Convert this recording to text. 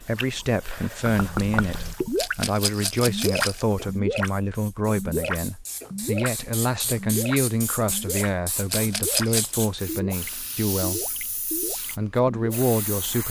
Every step confirmed me in it, and I was rejoicing at the thought of meeting my little Gräuben again. The yet elastic and yielding crust of the earth obeyed the fluid forces beneath. Do well, and God reward your super